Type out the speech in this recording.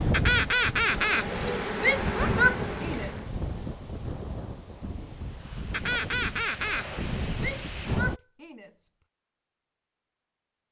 Penis. Penis.